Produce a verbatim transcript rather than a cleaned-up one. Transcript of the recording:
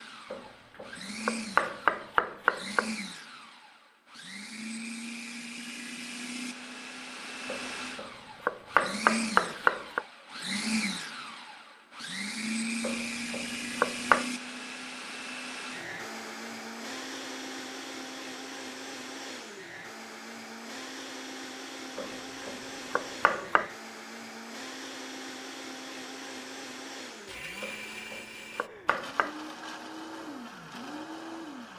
(no speech)